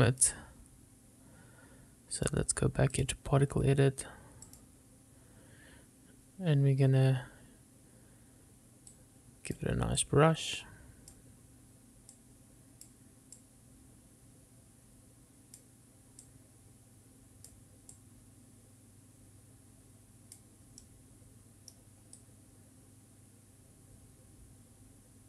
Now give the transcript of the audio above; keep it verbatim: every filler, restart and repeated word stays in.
But so let's go back into particle edit, and we're gonna give it a nice brush.